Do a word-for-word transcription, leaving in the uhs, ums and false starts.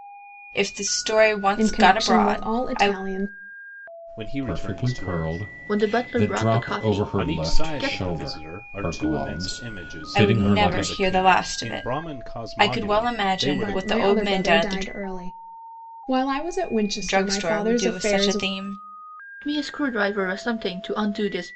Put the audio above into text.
If this story once got abroad, all Italian. I... When he perfectly curled, when the butler brought the coffee over her left shoulder, her gloves, I would never hear the last of it. I could well imagine what the my old man did at the early. While I was at Winchester, drugstore my father's would do with such a theme. Give me a screwdriver or something to undo this